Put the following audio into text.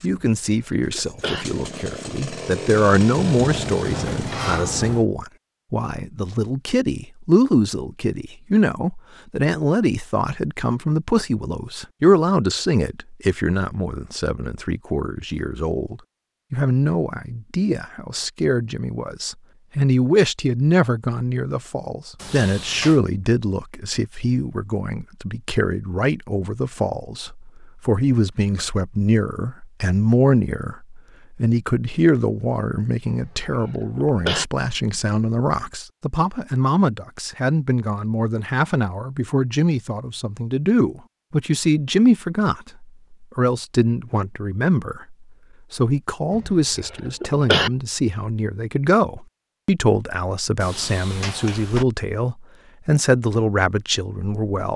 You can see for yourself, if you look carefully, that there are no more stories in it, not a single one. Why, the little kitty, Lulu's little kitty, you know, that Aunt Letty thought had come from the Pussy Willows. You're allowed to sing it if you're not more than 7 3/4 years old. You have no idea how scared Jimmy was, and he wished he had never gone near the falls. Then it surely did look as if he were going to be carried right over the falls, for he was being swept nearer and more near, and he could hear the water making a terrible roaring, splashing sound on the rocks. The Papa and Mama ducks hadn't been gone more than half an hour before Jimmy thought of something to do. But you see, Jimmy forgot, or else didn't want to remember. So he called to his sisters, telling them to see how near they could go. He told Alice about Sammy and Susie Littletail, and said the little rabbit children were well.